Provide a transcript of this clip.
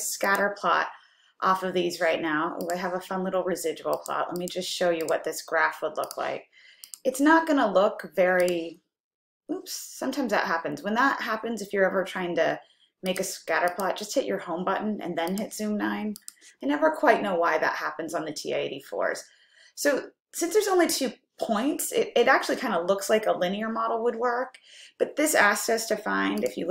scatter plot off of these right now. I have a fun little residual plot. Let me just show you what this graph would look like. It's not going to look very, oops, sometimes that happens. When that happens, if you're ever trying to make a scatter plot, just hit your home button and then hit zoom 9. I never quite know why that happens on the TI-84s. So since there's only 2 points, it actually kind of looks like a linear model would work, but this asks us to find, if you